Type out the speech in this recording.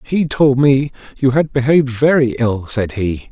He told me you had behaved very ill, said he.